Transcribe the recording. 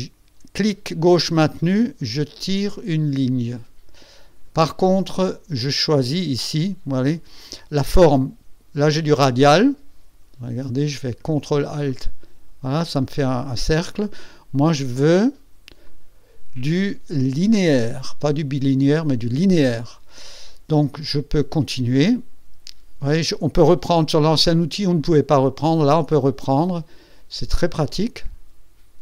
Clic gauche maintenu, je tire une ligne. Par contre, je choisis ici, voilà, la forme. Là, j'ai du radial. Regardez, je fais CTRL-ALT. Voilà, ça me fait un cercle. Moi, je veux du linéaire. Pas du bilinéaire, mais du linéaire. Donc, je peux continuer. Voyez, on peut reprendre sur l'ancien outil, on ne pouvait pas reprendre. Là, on peut reprendre. C'est très pratique.